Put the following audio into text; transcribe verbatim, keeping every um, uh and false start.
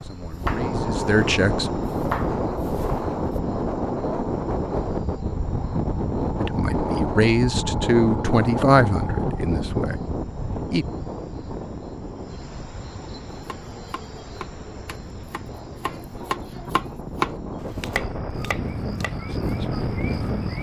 Someone raises their checks. It might be raised to twenty-five hundred dollars in this way. Eat.